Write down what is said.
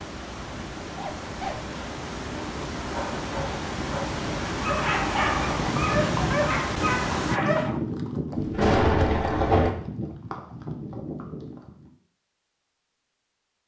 (no speech)